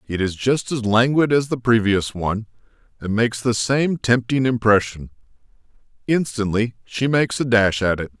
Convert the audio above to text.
It is just as languid as the previous one, and makes the same tempting impression. Instantly, she makes a dash at it.